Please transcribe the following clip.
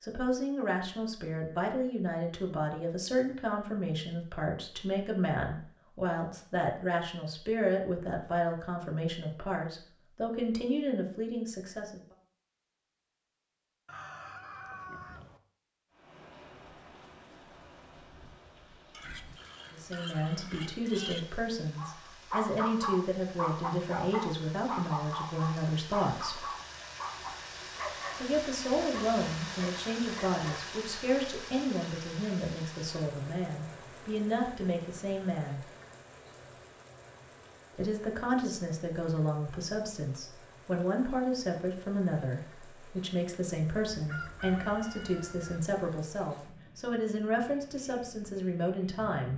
Supposing a rational spirit vitally united to a body of a certain conformation of parts to make a man, whilst that rational spirit, with that vital conformation of parts, though continued in a fleeting successive the same man to be two distinct persons, as any two that have lived in different ages without the knowledge of one another's thoughts. But yet the soul is willing, in the change of bodies, which scarce to any one but to him that makes the soul of a man, be enough to make the same man. It is the consciousness that goes along with the substance, when one part is separate from another, which makes the same person, and constitutes this inseparable self. So it is in reference to substances remote in time,